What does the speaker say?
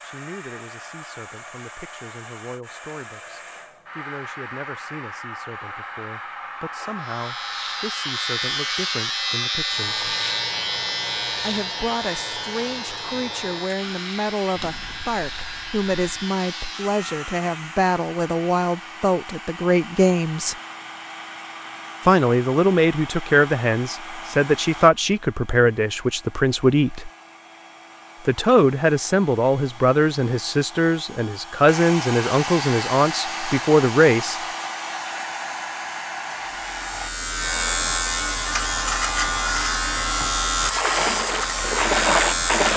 She knew that it was a sea serpent from the pictures in her royal storybooks, even though she had never seen a sea serpent before. But somehow, this sea serpent looked different than the pictures. I have brought a strange creature wearing the metal of a Thark, whom it is my pleasure to have battle with a wild thoat at the great games. Finally, the little maid who took care of the hens said that she thought she could prepare a dish which the prince would eat. The toad had assembled all his brothers and his sisters and his cousins and his uncles and his aunts before the race.